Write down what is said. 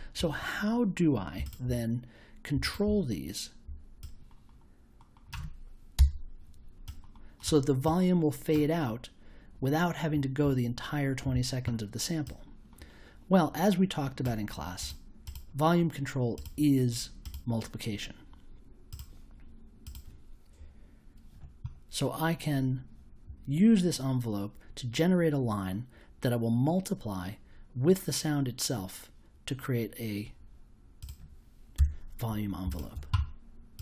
So how do I then control these so that the volume will fade out without having to go the entire 20 seconds of the sample? Well, as we talked about in class, volume control is multiplication. So I can use this envelope to generate a line that I will multiply with the sound itself to create a volume envelope.